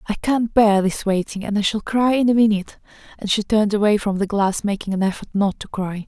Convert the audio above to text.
I can't bear this waiting, and I shall cry in a minute." And she turned away from the glass, making an effort not to cry.